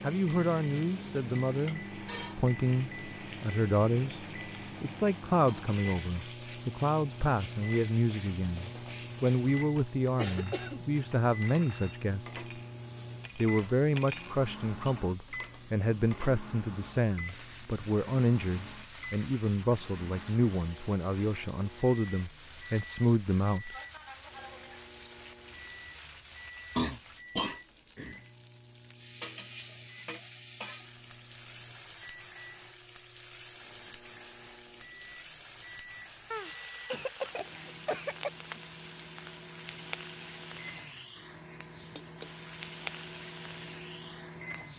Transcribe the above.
"Have you heard our news?" said the mother, pointing at her daughters. "It's like clouds coming over. The clouds pass and we have music again. When we were with the army, we used to have many such guests. They were very much crushed and crumpled, and had been pressed into the sand, but were uninjured, and even rustled like new ones when Alyosha unfolded them and smoothed them out.